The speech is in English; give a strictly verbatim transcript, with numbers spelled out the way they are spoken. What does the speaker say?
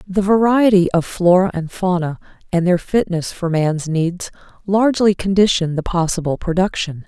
The variety of flora and fauna and their fitness for man's needs largely condition the possible production.